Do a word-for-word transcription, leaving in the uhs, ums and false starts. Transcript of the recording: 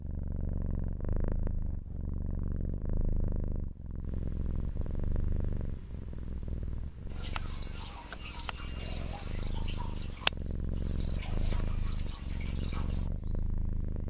(no speech)